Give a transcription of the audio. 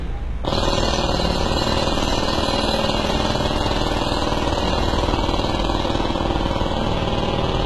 (no speech)